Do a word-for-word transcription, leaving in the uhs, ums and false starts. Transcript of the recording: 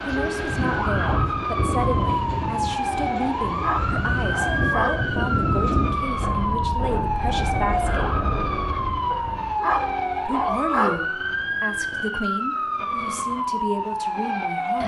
The nurse was not there, but suddenly, as she stood weeping, her eyes fell upon the golden case in which lay the precious basket. "Who are you?" asked the queen. "You seem to be able to read my heart."